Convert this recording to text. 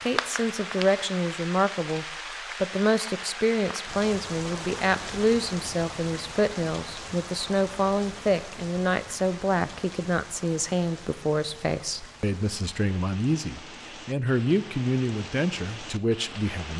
Kate's sense of direction was remarkable, but the most experienced plainsman would be apt to lose himself in these foothills, with the snow falling thick and the night so black he could not see his hand before his face. It made Mrs. Stringham uneasy, and her mute communion with Densher, to which we have